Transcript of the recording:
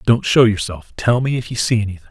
Don't show yourself. Tell me if you see anything.